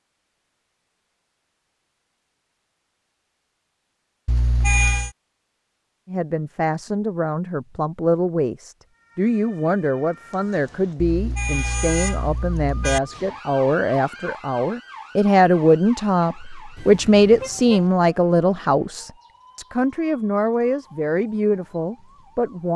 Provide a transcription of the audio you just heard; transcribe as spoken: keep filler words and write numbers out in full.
Had been fastened around her plump little waist. Do you wonder what fun there could be in staying up in that basket hour after hour? It had a wooden top, which made it seem like a little house. This country of Norway is very beautiful, but